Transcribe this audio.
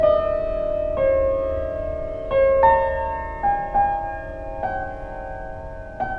(no speech)